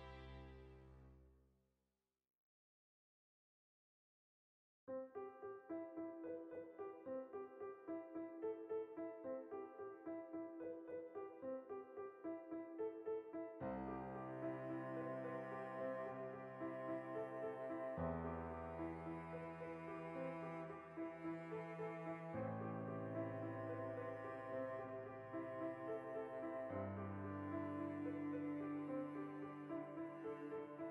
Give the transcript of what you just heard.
(no speech)